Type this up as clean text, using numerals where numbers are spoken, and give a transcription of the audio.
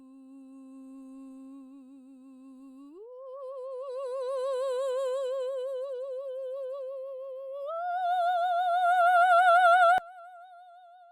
(no speech)